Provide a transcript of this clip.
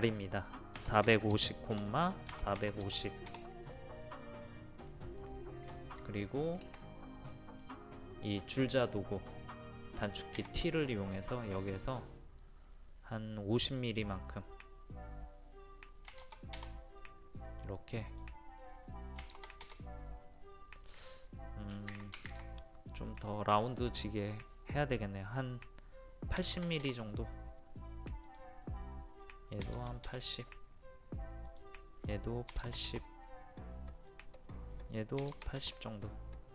입니다. 450 콤마 450 그리고 이 줄자 도구 단축키 T를 이용해서 여기에서 한 50mm 만큼 이렇게 좀 더 라운드지게 해야 되겠네요. 한 80mm 정도. 얘도 한 80, 얘도 80, 얘도 80 정도.